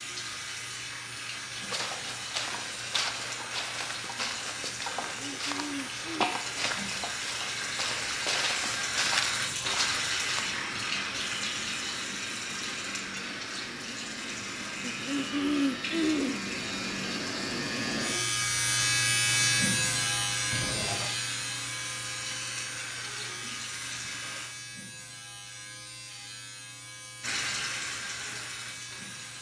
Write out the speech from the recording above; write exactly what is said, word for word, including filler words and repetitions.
(no speech)